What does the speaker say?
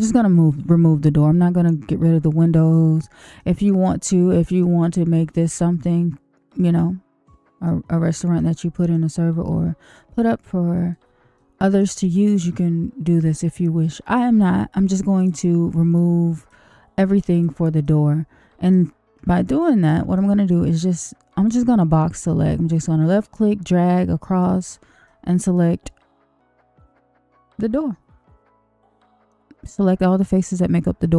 just going to remove the door. I'm not going to get rid of the windows. If you want to make this something, you know, a restaurant that you put in a server or put up for others to use, you can do this if you wish. I am not. I'm just going to remove everything for the door. And by doing that, what I'm going to do is I'm just going to box select. I'm just going to left click, drag across and select the door. Select all the faces that make up the door.